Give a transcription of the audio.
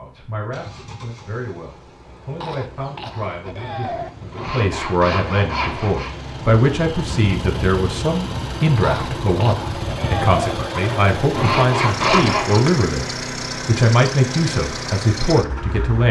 My rafts went very well. Only that I found the drive a little different from the place where I had landed before, by which I perceived that there was some indraft of the water, and consequently I hoped to find some creek or river there, which I might make use of as a port to get to land.